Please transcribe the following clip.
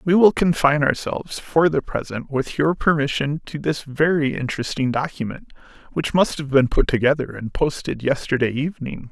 We will confine ourselves, for the present, with your permission, to this very interesting document, which must have been put together and posted yesterday evening.